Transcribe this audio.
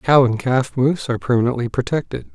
Cow and calf moose are permanently protected.